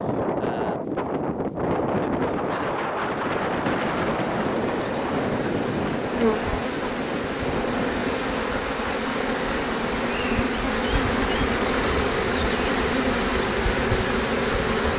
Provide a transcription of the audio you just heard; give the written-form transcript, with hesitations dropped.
(no speech)